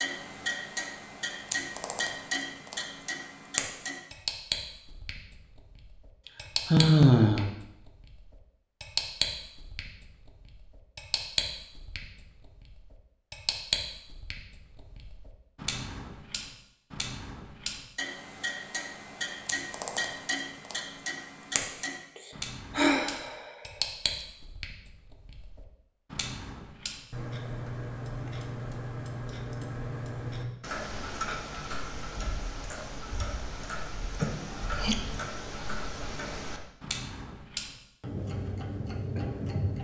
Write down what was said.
Ah,